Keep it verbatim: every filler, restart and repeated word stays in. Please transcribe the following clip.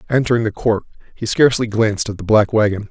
Entering the court, he scarcely glanced at the black wagon.